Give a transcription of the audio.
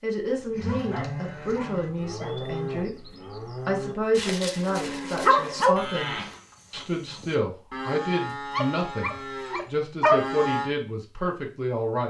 It is indeed a brutal amusement, Andrew. I suppose you have none such in Scotland. Stood still. I did nothing, just as if what he did was perfectly all right.